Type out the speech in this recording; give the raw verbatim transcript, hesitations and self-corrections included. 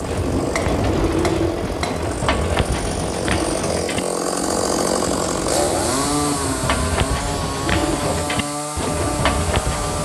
(no speech)